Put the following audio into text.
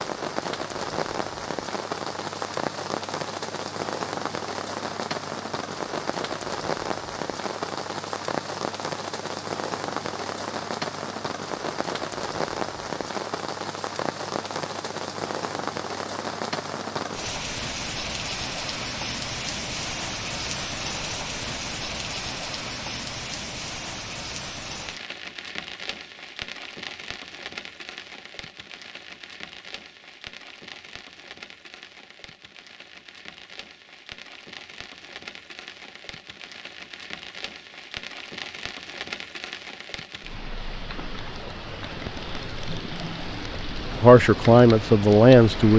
Harsher climates of the lands to